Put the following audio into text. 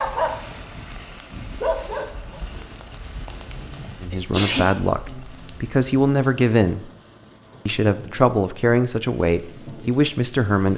In his run of bad luck, because he will never give in. He should have the trouble of carrying such a weight, he wished Mr. Herman